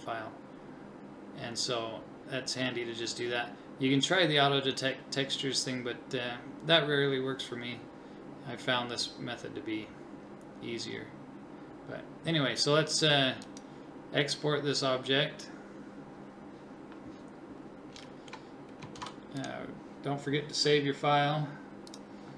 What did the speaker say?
file. And so that's handy to just do that. You can try the auto detect textures thing, but that rarely works for me. I found this method to be easier. But anyway, so let's export this object. Don't forget to save your file.